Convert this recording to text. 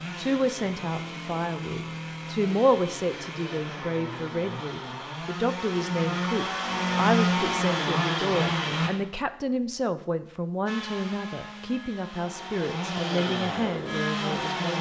2 were sent out for firewood. 2 more were set to dig a grave for Redwood. The doctor was named Cook. I was put sentry at the door, and the captain himself went from one to another, keeping up our spirits and lending a hand wherever it was wanted.